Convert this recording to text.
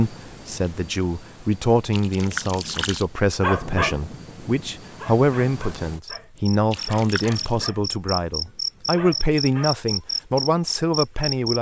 said the Jew, retorting the insults of his oppressor with passion, which, however impotent, he now found it impossible to bridle. "I will pay thee nothing, not one silver penny will